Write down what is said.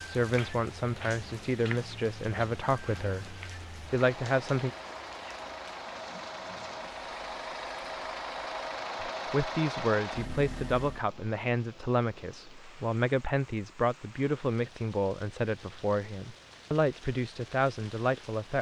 Servants want sometimes to see their mistress and have a talk with her. They'd like to have something. With these words he placed the double cup in the hands of Telemachus, while Megapenthes brought the beautiful mixing bowl and set it before him. The lights produced 1,000 delightful effects.